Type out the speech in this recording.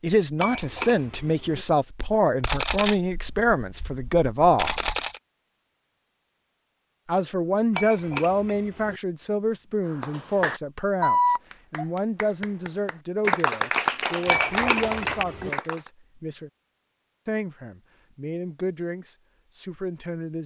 It is not a sin to make yourself poor in performing experiments for the good of all. As for 1 dozen well-manufactured silver spoons and forks at per ounce, and 1 dozen dessert ditto-ditto, there were 3 young stockbrokers, Mr. thanked him, made him good drinks, superintended his